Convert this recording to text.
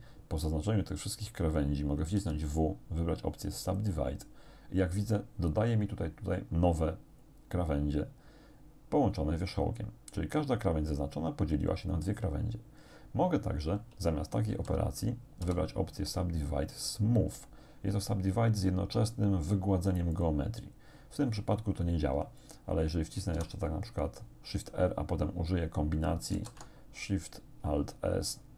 Po zaznaczeniu tych wszystkich krawędzi mogę wcisnąć W, wybrać opcję Subdivide i jak widzę, dodaje mi tutaj nowe krawędzie połączone wierzchołkiem, czyli każda krawędź zaznaczona podzieliła się na dwie krawędzie. Mogę także zamiast takiej operacji wybrać opcję Subdivide Smooth. Jest to Subdivide z jednoczesnym wygładzeniem geometrii. W tym przypadku to nie działa, ale jeżeli wcisnę jeszcze tak na przykład Shift R, a potem użyję kombinacji Shift Alt S